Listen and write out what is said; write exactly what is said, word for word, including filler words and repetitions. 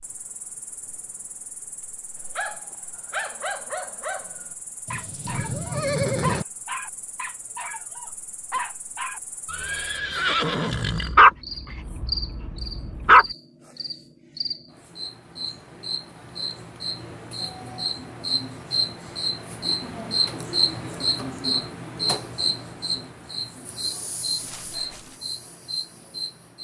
(no speech)